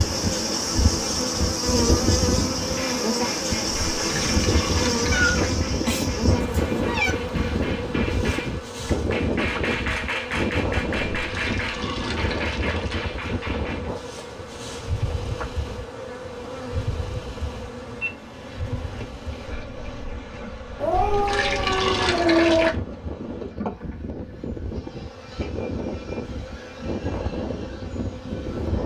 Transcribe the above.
(no speech)